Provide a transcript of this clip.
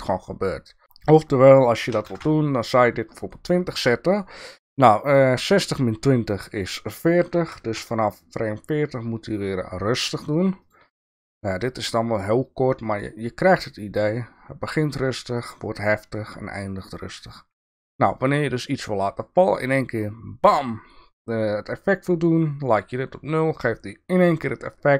gewoon gebeurt. Oftewel, als je dat wilt doen, dan zou je dit bijvoorbeeld 20 zetten. Nou, 60 min 20 is 40. Dus vanaf frame 40 moet u weer rustig doen. Nou, dit is dan wel heel kort, maar je krijgt het idee. Het begint rustig, wordt heftig en eindigt rustig. Nou, wanneer je dus iets wil laten vallen, in één keer, bam, het effect wil doen, laat je dit op 0, geeft hij in één keer het effect.